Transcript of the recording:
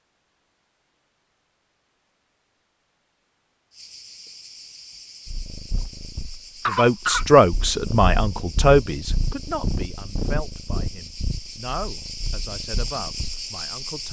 Provoked strokes at my Uncle Toby's could not be unfelt by him. No, as I said above, my Uncle